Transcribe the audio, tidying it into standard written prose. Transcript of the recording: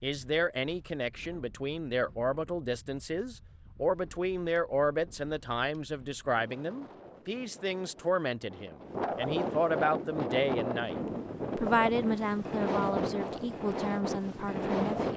Is there any connection between their orbital distances, or between their orbits and the times of describing them? These things tormented him, and he thought about them day and night. Provided Madame Clerval observed equal terms on the part of her nephew.